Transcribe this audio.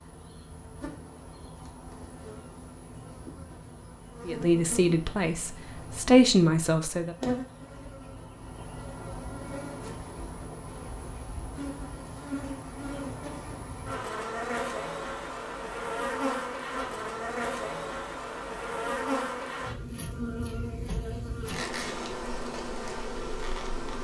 The seated place, station myself so that